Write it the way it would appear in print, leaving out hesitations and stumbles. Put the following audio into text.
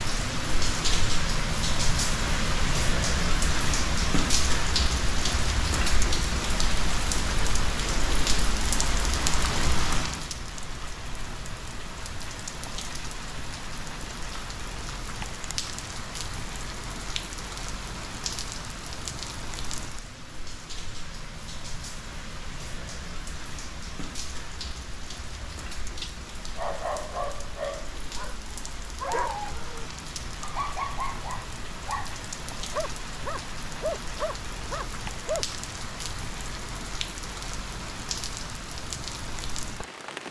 (no speech)